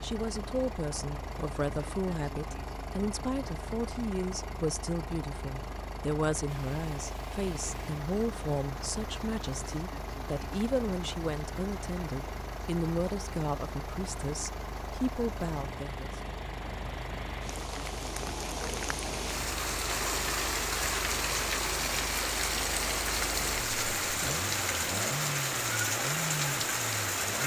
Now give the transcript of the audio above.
She was a tall person of rather full habit, and in spite of 40 years was still beautiful. There was in her eyes, face and whole form such majesty that even when she went unattended, in the modest garb of a priestess, people bowed their heads.